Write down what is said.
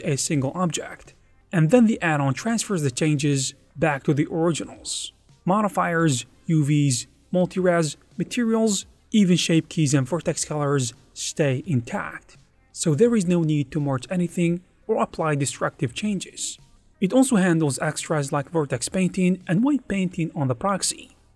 a single object, and then the add-on transfers the changes back to the originals. Modifiers, UVs, multi-res, materials, even shape keys and vertex colors stay intact, so there is no need to merge anything or apply destructive changes. It also handles extras like vertex painting and white painting on the proxy.